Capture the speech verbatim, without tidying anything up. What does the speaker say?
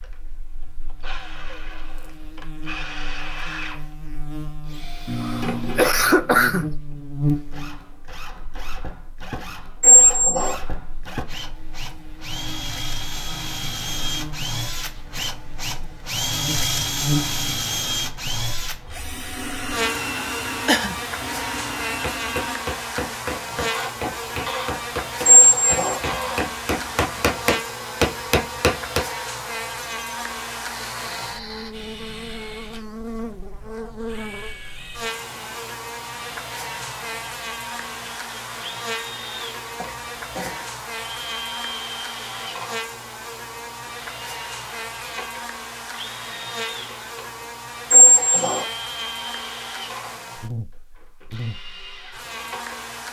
(no speech)